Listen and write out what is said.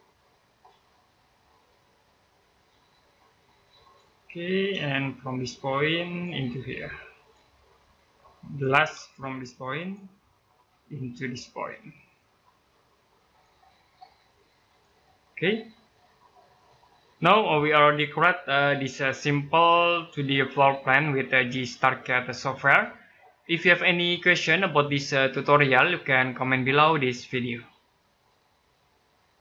Okay, and from this point into here. The last from this point into this point. Okay. Now we already create this simple 2D floor plan with GStarCAD software. If you have any question about this tutorial, you can comment below this video.